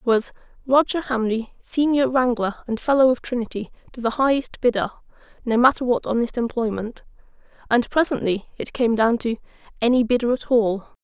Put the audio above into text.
was Roger Hamley, Senior Wrangler and Fellow of Trinity, to the highest bidder, no matter what honest employment, and presently it came down to any bidder at all,